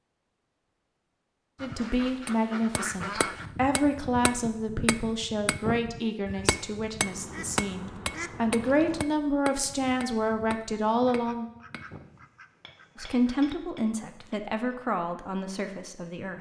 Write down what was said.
To be magnificent. Every class of the people showed great eagerness to witness the scene, and a great number of stands were erected all along. Most contemptible insect that ever crawled on the surface of the earth.